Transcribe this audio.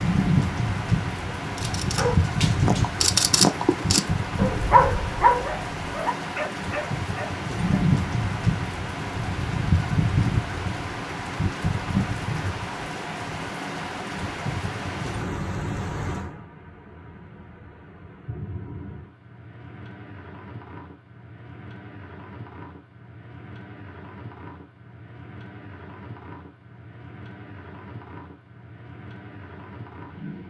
(no speech)